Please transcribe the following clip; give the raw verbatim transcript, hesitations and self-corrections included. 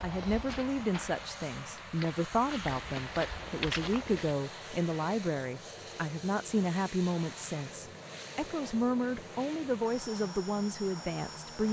I had never believed in such things, never thought about them, but it was a week ago, in the library. I have not seen a happy moment since. Echoes murmured, only the voices of the ones who advanced, bringing